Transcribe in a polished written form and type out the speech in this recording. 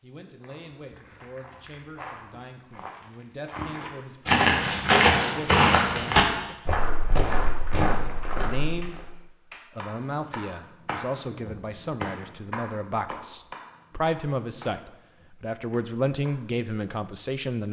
He went and lay in wait at the door of the chamber of the dying queen, and when death came for his prisoner, the name of Amalthea was also given by some writers to the mother of Bacchus, deprived him of his sight, but afterwards relenting, gave him in compensation the